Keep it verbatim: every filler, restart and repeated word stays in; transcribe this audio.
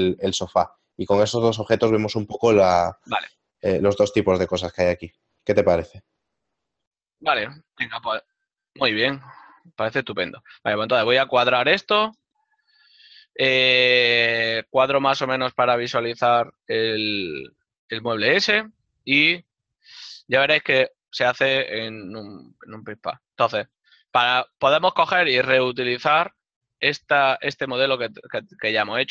el, el sofá. Y con esos dos objetos vemos un poco la, vale. eh, los dos tipos de cosas que hay aquí. ¿Qué te parece? Vale, venga, pues muy bien. Parece estupendo. Vale, pues entonces voy a cuadrar esto. Eh, cuadro más o menos para visualizar el, el mueble ese. Y ya veréis que se hace en un, en un pispás. Entonces, para, podemos coger y reutilizar esta, este modelo que, que, que ya hemos hecho.